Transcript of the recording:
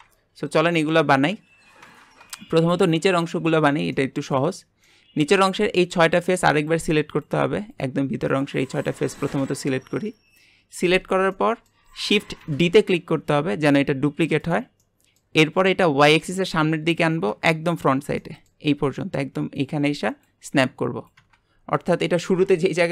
So চলেন এগুলো বানাই। প্রথমত নিচের অংশগুলো বানাই, এটা একটু সহজ। নিচের অংশের এই 6টা ফেস আরেকবার সিলেক্ট করতে হবে, একদম ভিতরের অংশের এই 6টা ফেস প্রথমত সিলেক্ট করি। সিলেক্ট করার পর শিফট ডিতে ক্লিক করতে হবে যেন এটা ডুপ্লিকেট হয়। এরপর এটা ওয়াই অ্যাক্সিসের সামনের দিকে আনবো, একদম ফ্রন্ট সাইডে এই পর্যন্ত, একদম এখানে এসে স্ন্যাপ করব। অর্থাৎ এটা শুরুতে যেই জায়গায়